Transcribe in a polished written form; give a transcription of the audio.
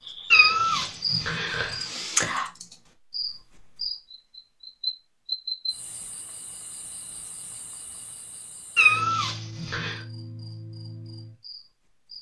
(no speech)